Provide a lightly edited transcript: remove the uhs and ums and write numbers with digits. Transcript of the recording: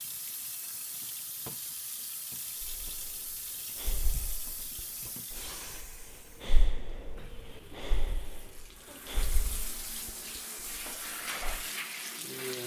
(no speech)